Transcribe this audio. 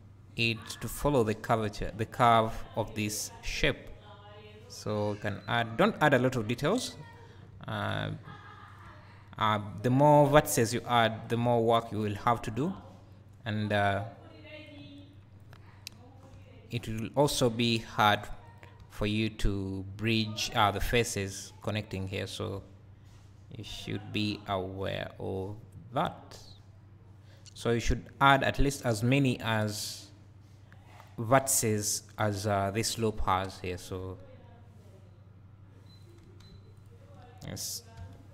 it to follow the curvature, the curve of this shape. So you can add, don't add a lot of details. The more vertices you add, the more work you will have to do, and it will also be hard for you to bridge the faces connecting here, so you should be aware of that. So you should add at least as many as vertices as this loop has here. So yes.